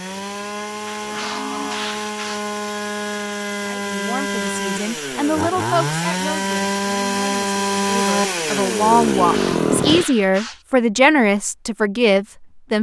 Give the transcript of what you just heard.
Warm for the season, and the little folks at Rosewood of a long walk. It's easier for the generous to forgive